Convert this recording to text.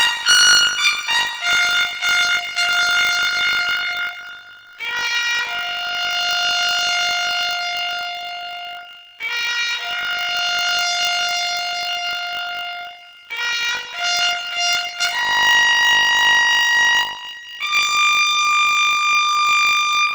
(no speech)